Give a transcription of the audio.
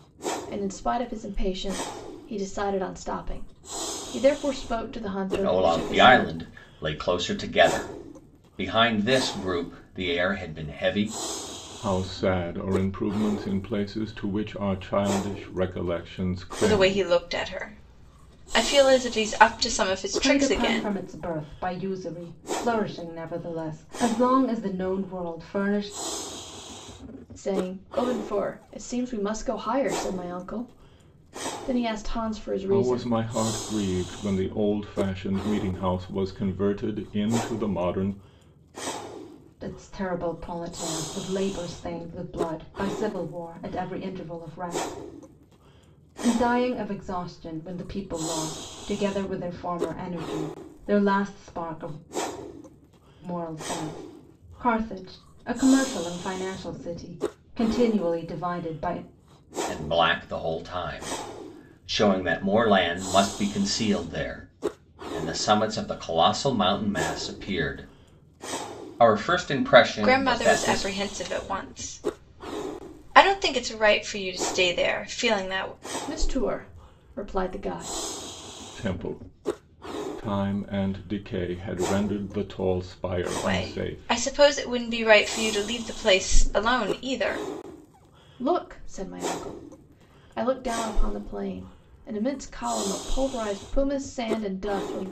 and in spite of his impatience, he decided on stopping. He therefore spoke to the hunter. The knoll off the island lay closer together. Behind this group, the air had been heavy. How sad are improvements in places to which our childish recollections cling. For the way he looked at her. I feel as if he's up to some of his tricks again. From its birth by usury, flourishing nevertheless, as long as the known world furnished. Saying, Ovenfor, it seems we must go higher, said my uncle. Then he asked Hans for his reason. How was my heart grieved when the old-fashioned meeting house was converted into the modern. Its terrible proletariat with labor stained with blood by civil war at every interval of rest, and dying of exhaustion when the people lost, together with their former energy, their last spark of moral sense. Carthage, a commercial and financial city, continually divided by and black the whole time, showing that more land must be concealed there, and the summits of the colossal mountain mass appeared. Our first impression Grandmother was apprehensive at once. I don't think it's right for you to stay there, feeling that way. Miss Tour, replied the guide. Temple. Time and decay had rendered the tall spire unsafe. I suppose it wouldn't be right for you to leave the place alone, either. Look, said my uncle. I looked down upon the plain. An immense column of pulverized pumice, sand, and dust was